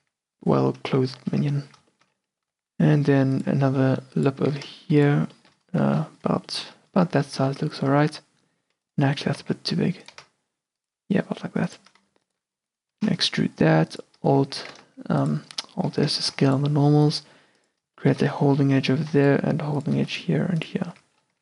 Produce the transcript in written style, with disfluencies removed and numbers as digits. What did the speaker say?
well-clothed minion. And then another look over here, about that size looks alright. No, actually that's a bit too big. Yeah, about like that. And extrude that, Alt S to scale on the normals. Create a holding edge over there and a holding edge here and here.